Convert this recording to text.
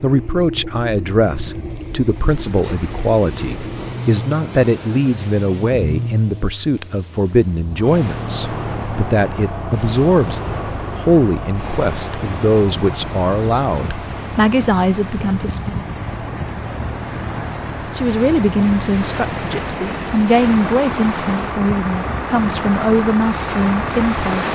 The reproach I address to the principle of equality is not that it leads men away in the pursuit of forbidden enjoyments, but that it absorbs them wholly in quest of those which are allowed. Maggie's eyes had begun to spin. She was really beginning to instruct the gypsies and gaining great influence over them. It comes from overmastering impulse.